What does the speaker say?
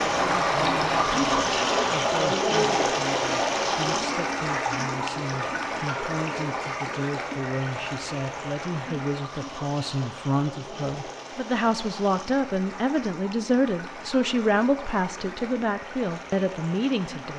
Pointing to the door for where she sat, letting her visitor pass in front of her. But the house was locked up and evidently deserted, so she rambled past it to the back field. That at the meeting today